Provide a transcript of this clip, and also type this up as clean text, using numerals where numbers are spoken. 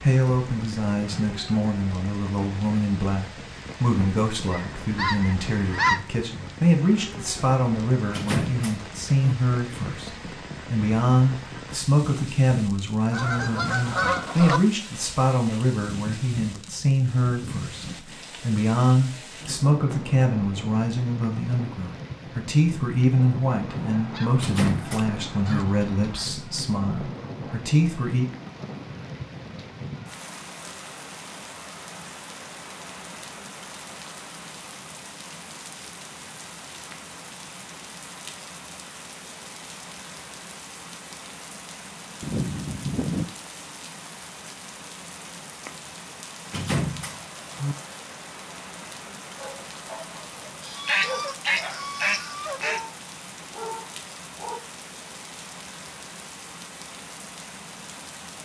Hale opened his eyes next morning on the little old woman in black, moving ghost-like through the dim interior to the kitchen. They had reached the spot on the river where he had seen her at first, and beyond, the smoke of the cabin was rising over the mountain. They had reached the spot on the river where he had seen her at first, and beyond, the smoke of the cabin was rising above the undergrowth. Her teeth were even and white, and most of them flashed when her red lips smiled. Her teeth were